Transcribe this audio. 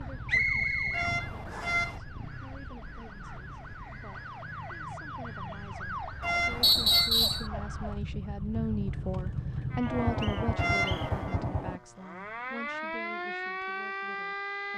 To amass money she had no need for, and dwelt in a wretched little apartment in Baxland, whence she barely issued to work little.